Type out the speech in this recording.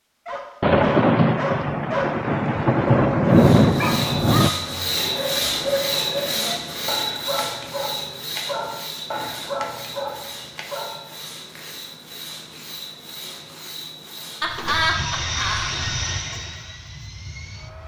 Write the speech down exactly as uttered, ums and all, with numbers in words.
(no speech)